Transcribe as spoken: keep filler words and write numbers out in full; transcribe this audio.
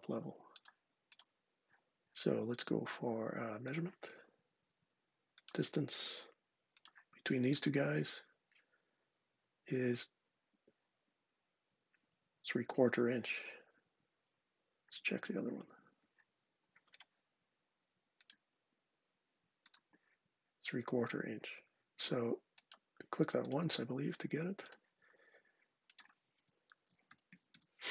level. So let's go for uh, measurement, distance between these two guys is three quarter inch. Let's check the other one. Three quarter inch. So click that once, I believe, to get it.